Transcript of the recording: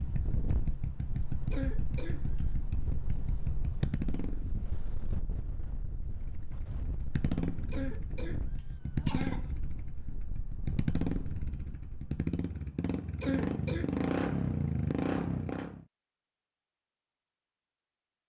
(no speech)